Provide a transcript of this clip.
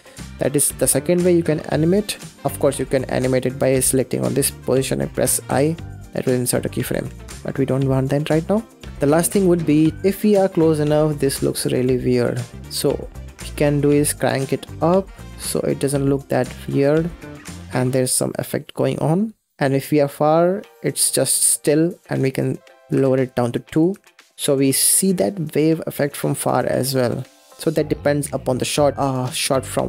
That is the second way you can animate. Of course, you can animate it by selecting on this position and press I. That will insert a keyframe, but we don't want that right now. The last thing would be, if we are close enough, this looks really weird. So we can do is crank it up so it doesn't look that weird and there's some effect going on. And if we are far, it's just still, and we can lower it down to 2. So we see that wave effect from far as well. So that depends upon the shot from